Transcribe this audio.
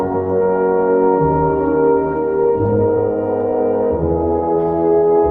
(no speech)